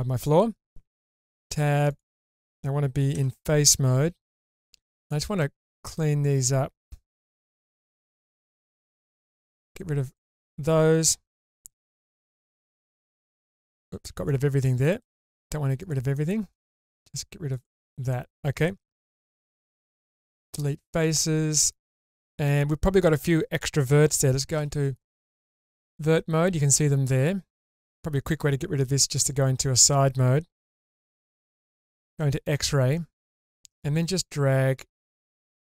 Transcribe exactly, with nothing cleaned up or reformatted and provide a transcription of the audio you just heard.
my floor. Tab. I want to be in face mode. I just want to clean these up. Get rid of those. Oops, got rid of everything there. Don't want to get rid of everything. Just get rid of that. Okay. Delete faces. And we've probably got a few extra verts there. Let's go into vert mode. You can see them there. Probably a quick way to get rid of this, just to go into a side mode. Go into X-ray. And then just drag